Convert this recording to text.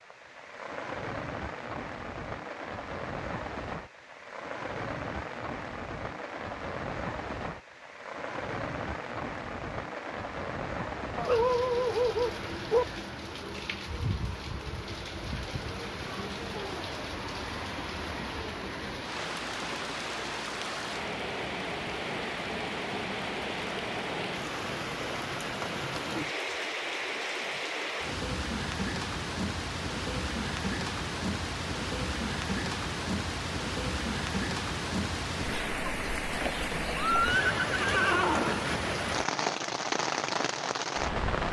(no speech)